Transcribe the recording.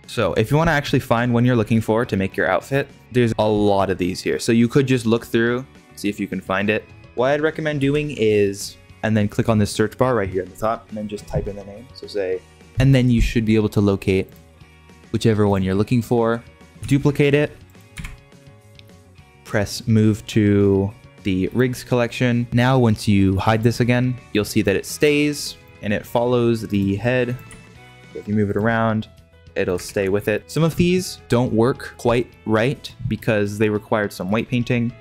So if you want to actually find one you're looking for to make your outfit, there's a lot of these here. So you could just look through, see if you can find it. What I'd recommend doing is, and then click on this search bar right here at the top, and then just type in the name. So say, and then you should be able to locate whichever one you're looking for, duplicate it, press move to the rigs collection. Now, once you hide this again, you'll see that it stays and it follows the head. So if you move it around, it'll stay with it. Some of these don't work quite right because they required some white painting.